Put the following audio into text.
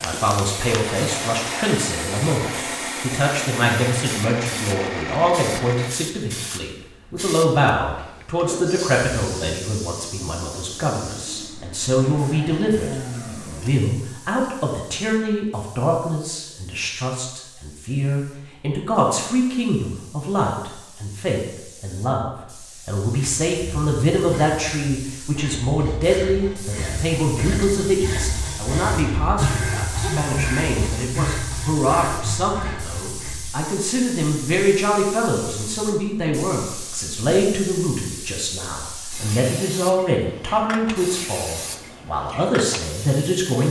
My father's pale face flushed crimson in a moment. He touched the magnificent merchant lord dog and pointed significantly, with a low bow, towards the decrepit old lady who had once been my mother's governess. And so you will be delivered, will, out of the tyranny of darkness and distrust and fear, into God's free kingdom of light and faith and love, and will be safe from the venom of that tree which is more deadly than the fabled bugles of the East. I will not be positive about the Spanish Main, but it was hurrah for something, though. I considered them very jolly fellows, and so indeed they were, since laid to the root of it just now, and that it is already tottering to its fall, while others say that it is going